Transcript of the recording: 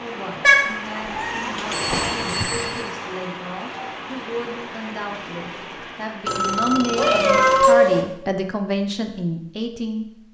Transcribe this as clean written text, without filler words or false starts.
He would undoubtedly have been nominated as party at the convention in 18